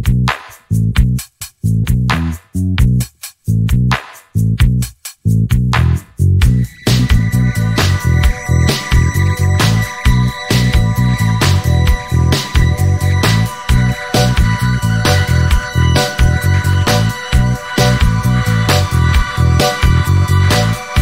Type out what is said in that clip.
(no speech)